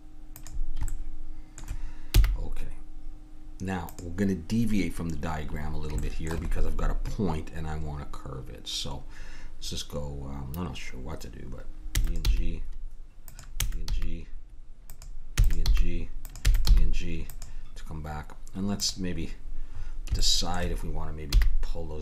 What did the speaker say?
Okay. Now, we're going to deviate from the diagram a little bit here because I've got a point and I want to curve it. So let's just go, I'm not sure what to do, but E and G, E and G, E and G, E and G to come back. And let's maybe decide if we want to maybe pull those